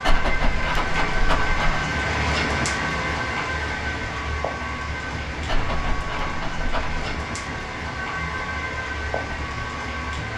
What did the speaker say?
(no speech)